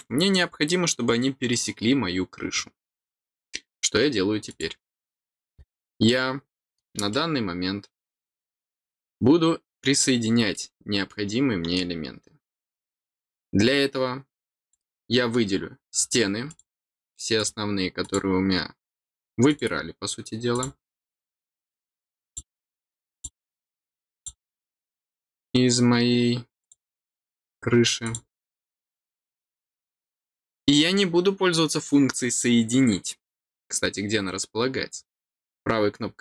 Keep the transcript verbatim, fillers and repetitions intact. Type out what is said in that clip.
Мне необходимо, чтобы они пересекли мою крышу. Что я делаю теперь? Я на данный момент буду присоединять необходимые мне элементы. Для этого я выделю стены, все основные, которые у меня выпирали, по сути дела, из моей крыши. И я не буду пользоваться функцией «Соединить». Кстати, где она располагается? Правой кнопкой